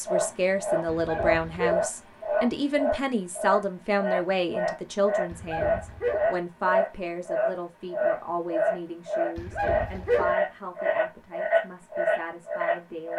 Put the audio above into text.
were scarce in the little brown house, and even pennies seldom found their way into the children's hands, when 5 pairs of little feet were always needing shoes, and 5 healthy appetites must be satisfied daily.